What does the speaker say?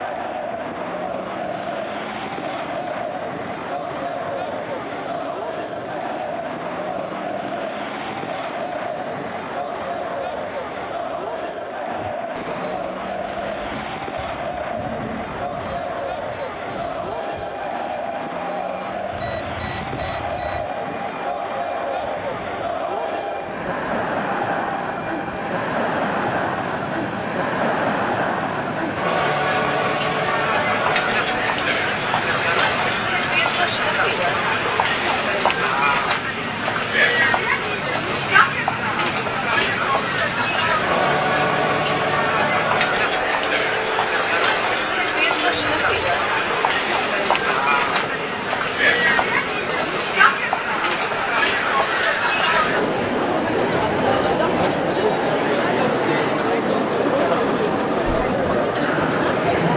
(no speech)